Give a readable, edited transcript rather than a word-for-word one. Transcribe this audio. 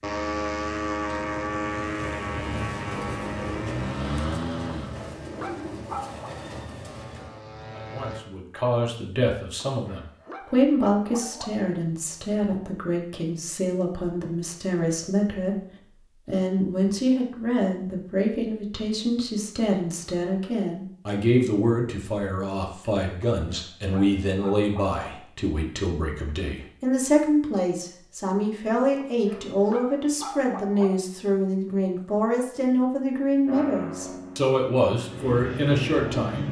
Would cause the death of some of them. Queen Balkis stared at the great king's seal upon the mysterious letter, and when she had read the brave invitation, she stared again. I gave the word to fire off 5 guns, and we then lay by to wait till break of day. In the second place, Sammy fairly ached all over to spread the news through the green forest and over the green meadows. So it was, for in a short time,